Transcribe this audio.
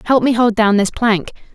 Help me hold down this plank.